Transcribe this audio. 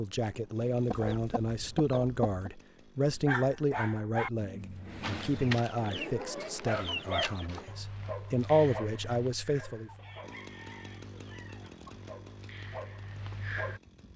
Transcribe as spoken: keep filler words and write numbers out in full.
jacket lay on the ground, and I stood on guard, resting lightly on my right leg, and keeping my eye fixed steadily on Conway's, in all of which I was faithfully